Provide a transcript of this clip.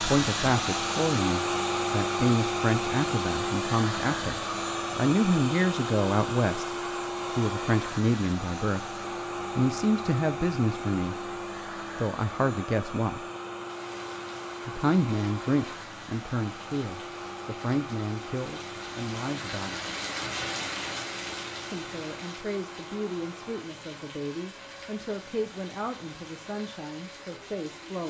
point of fact accordingly, that famous French acrobat and comic actor. I knew him years ago out west. He was a French-Canadian by birth, and he seems to have business for me, though I hardly guess what. The kind man drinks and turns cruel. The frank man kills and lies about it. Compare and praised the beauty and sweetness of the baby until Kate went out into the sunshine, her face glowing.